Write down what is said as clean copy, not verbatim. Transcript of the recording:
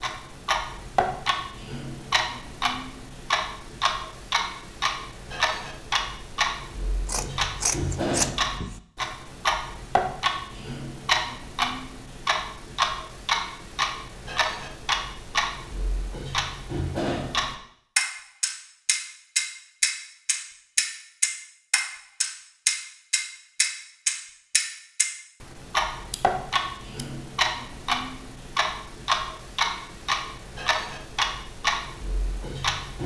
(no speech)